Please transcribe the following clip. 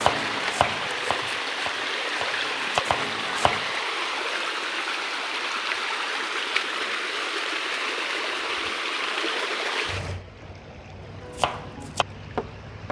(no speech)